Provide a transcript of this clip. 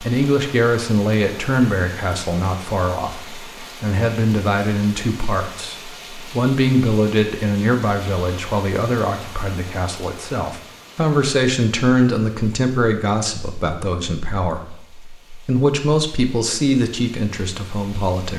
An English garrison lay at Turnberry Castle not far off, and had been divided in two parts, one being billeted in a nearby village while the other occupied the castle itself. Conversation turned on the contemporary gossip about those in power, in which most people see the chief interest of home politics.